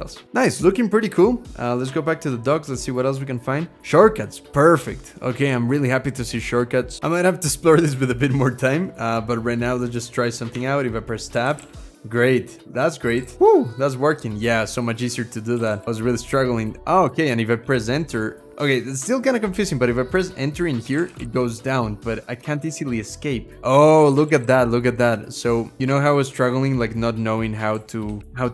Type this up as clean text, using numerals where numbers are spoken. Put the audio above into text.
Nice, looking pretty cool. Let's go back to the docks. Let's see what else we can find. Shortcuts, perfect. Okay, I'm really happy to see shortcuts. I might have to explore this with a bit more time, but right now let's just try something out. If I press tab, great, that's great. Woo, that's working. Yeah, so much easier to do that. I was really struggling. Oh, okay, and if I press enter, okay, it's still kind of confusing, but if I press enter in here, it goes down, but I can't easily escape. Oh, look at that, look at that. So, you know how I was struggling, like not knowing how to